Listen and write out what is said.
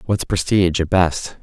What's prestige at best?